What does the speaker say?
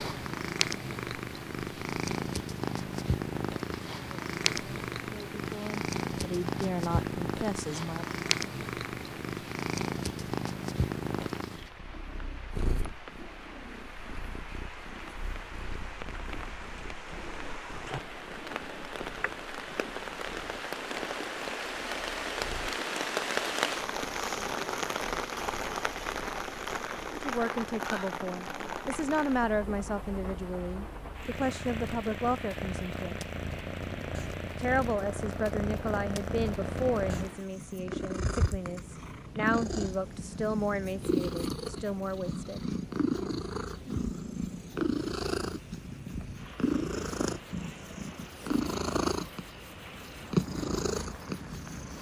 But he dare not confess as much. Work and take trouble for. This is not a matter of myself individually. The question of the public welfare comes into it. Terrible as his brother Nikolai had been before in his emaciation and sickliness, now he looked still more emaciated, still more wasted.